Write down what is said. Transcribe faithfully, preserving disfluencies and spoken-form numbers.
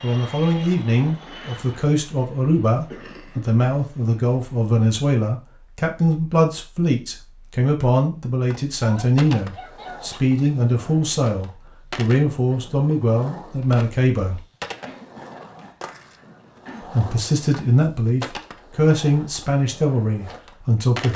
On the following evening, off the coast of Aruba, at the mouth of the Gulf of Venezuela, Captain Blood's fleet came upon the belated Santo Nino, speeding under full sail to reinforce Don Miguel at Maracaibo, and persisted in that belief, cursing Spanish devilry until